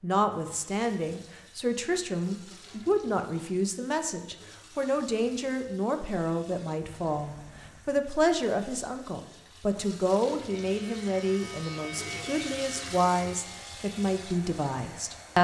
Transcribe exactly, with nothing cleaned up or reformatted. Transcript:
Notwithstanding, Sir Tristram would not refuse the message, for no danger nor peril that might fall, for the pleasure of his uncle. But to go he made him ready in the most goodliest wise that might be devised.